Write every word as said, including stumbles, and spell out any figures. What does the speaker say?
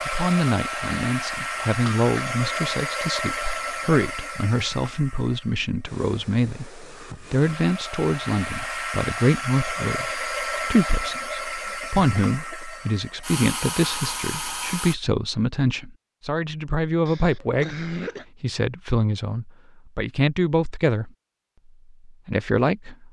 Upon the night when Nancy, having lulled Mister Sikes to sleep, hurried on her self-imposed mission to Rose Maylie, there advanced towards London by the Great North Road two persons, upon whom it is expedient that this history should bestow some attention. "Sorry to deprive you of a pipe, Wag," he said, filling his own, "but you can't do both together. And if you're like,